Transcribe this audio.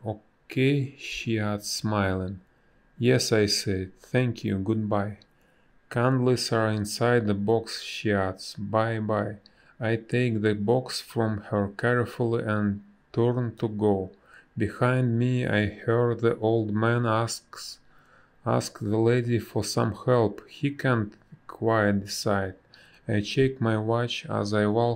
Okay, she adds, smiling. Yes, I said. Thank you. Goodbye. Candles are inside the box, she adds. Bye-bye. I take the box from her carefully and turn to go. Behind me I hear the old man ask the lady for some help. He can't quite decide. I check my watch as I walk